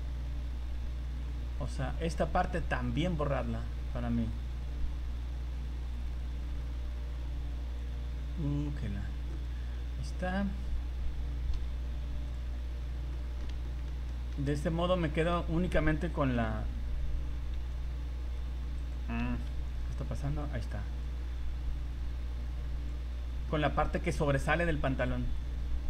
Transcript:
O sea, esta parte también borrarla para mí. Está. De este modo me quedo únicamente con la... ¿Qué está pasando? Ahí está. Con la parte que sobresale del pantalón.